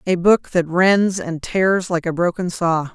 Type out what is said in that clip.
a book that rends and tears like a broken saw.